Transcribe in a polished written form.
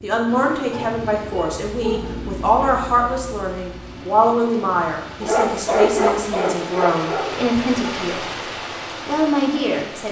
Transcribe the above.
The unlearned take heaven by force, and we, with all our heartless learning, wallow in the mire. He sank his face in his hands and groaned. "In a printed paper." "Well, my dear," said